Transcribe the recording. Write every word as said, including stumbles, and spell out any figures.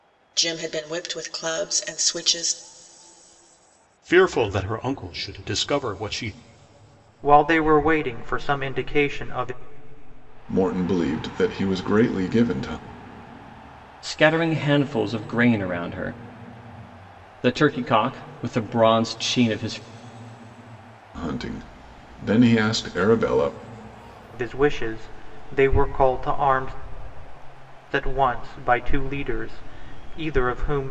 Jim had been whipped with clubs and switches. Fearful that her uncle should discover what she... While they were waiting for some indication of it, Morton believed that he was greatly given to scattering handfuls of grain around her. The turkey cock, with the bronzed sheen of his hunting. Then he asked Arabella his wishes. They were called to arms at once by two leaders, either of whom